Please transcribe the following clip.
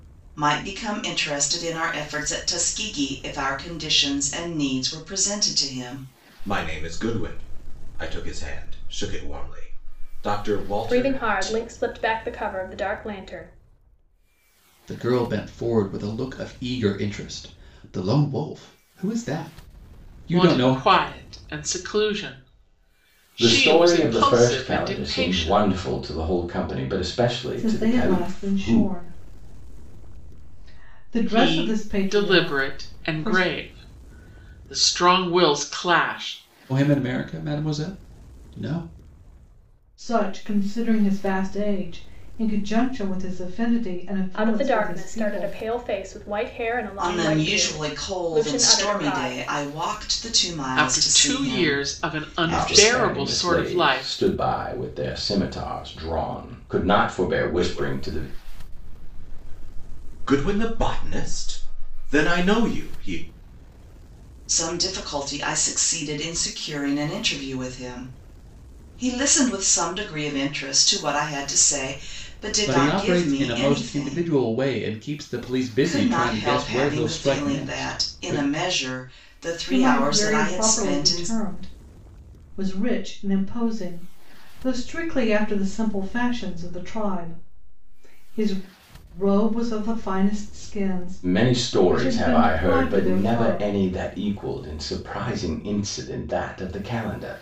might become interested in our efforts at Tuskegee if our conditions and needs were presented to him. My name is Goodwin. I took his hand, shook it warmly. Dr. Walter... Breathing hard, Link slipped back the cover of the dark lantern. The girl bent forward with a look of eager interest. The lone wolf? Who is that? You don't know. Quiet and seclusion. The story of the first calendar seemed wonderful to the whole company, but especially to the Caliph. The dress of this patriarch, deliberate and grave. The strong wills clash. Know him in America, mademoiselle? No. Such, considering his vast age, in conjunction with his affinity and out of the darkness started a pale face with white hair and a long white beard. On an unusually cold and stormy day, I walked the 2 miles to see him. After 2 years of an unbearable sort of life, stood by with their scimitars drawn, could not forbear whispering to the... Goodwin the botanist? Then I know you. Some difficulty I succeeded in securing an interview with him. He listened with some degree of interest to what I had to say, but did not give me anything. But he operates in a most individual way and keeps the police busy trying to guess where he'll strike next. That, in a measure, the 3 hours that I had spent in... was rich and imposing, though strictly after the simple fashions of the tribe. His robe was of the finest skins. Many stories have I heard, but never any that equaled in surprising incident that of the calendar.